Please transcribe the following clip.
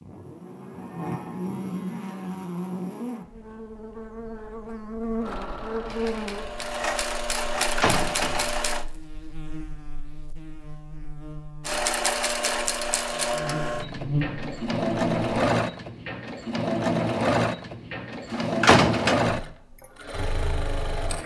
(no speech)